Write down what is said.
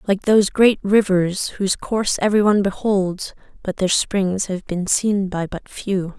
like those great rivers whose course everyone beholds, but their springs have been seen by but few.